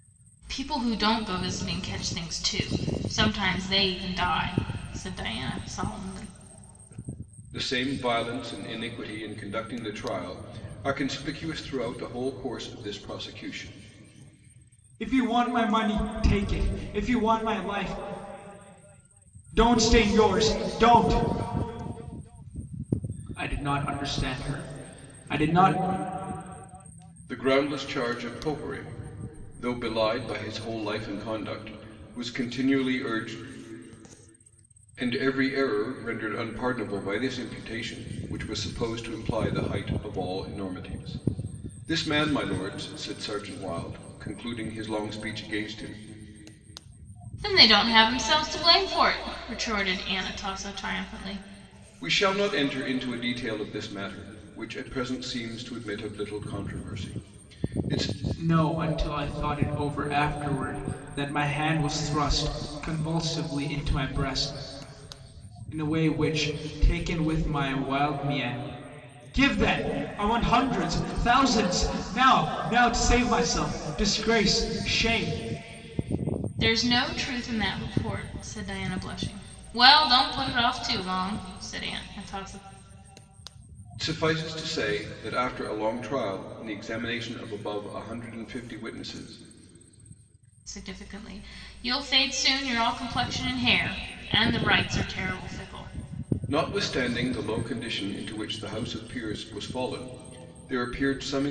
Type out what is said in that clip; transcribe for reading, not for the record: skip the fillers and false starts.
"People who don't go visiting catch things too. Sometimes they even die," said Diana solemnly. The same violence and iniquity in conducting the trial are conspicuous throughout the whole course of this prosecution. If you want my money, take it. If you want my life, don't stain yours. Don't! I did not understand her. I did not... The groundless charge of popery, though belied by his whole life and conduct, was continually urged, and every error rendered unpardonable by this imputation, which was supposed to imply the height of all enormities. "This man, my lords," said Sergeant Wilde, concluding his long speech against him. "Then they don't have themselves to blame for it," retorted Aunt Atossa triumphantly. "We shall not enter into a detail of this matter, which at present seems to admit of little controversy. No, until I thought it over afterward, that my hand was thrust convulsively into my breast, in a way which, taken with my wild mien, give them! I want hundreds, thousands, now to save myself, disgrace, shame." "There's no truth in that report," said Diana, blushing. "Well, don't put it off too long," said Aunt Atossa. It suffices to say that after a long trial and the examination of above 150 witnesses, significantly, "you'll fade soon, you're all complexion and hair, and the rights are terrible fickle." Notwithstanding the low condition into which the House of Peers was fallen, there appeared some